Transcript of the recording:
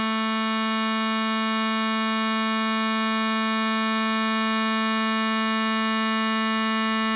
(no speech)